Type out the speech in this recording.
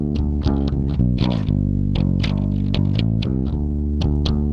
(no speech)